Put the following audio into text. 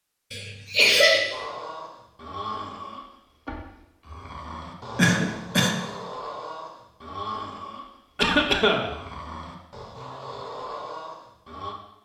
(no speech)